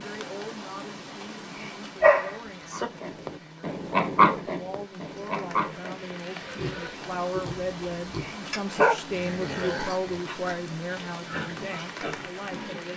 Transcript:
So Walls and floor lights found in an old pew with flour, red lead, and some such stain which would probably require an air housing and damp. The lights had a